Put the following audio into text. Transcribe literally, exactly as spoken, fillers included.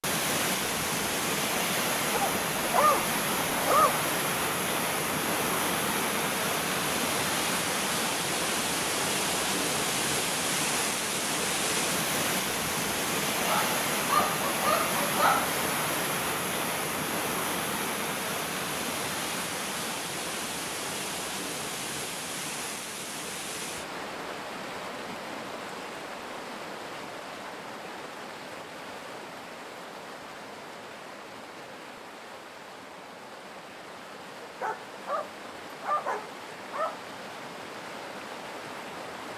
(no speech)